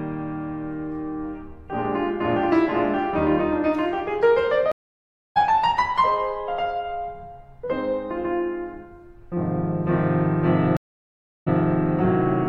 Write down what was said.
(no speech)